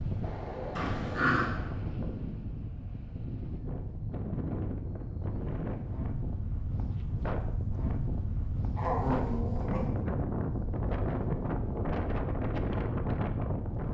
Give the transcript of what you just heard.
(no speech)